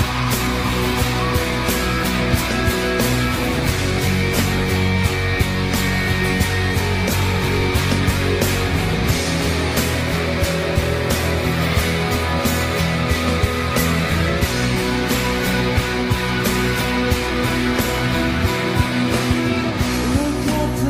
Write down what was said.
(no speech)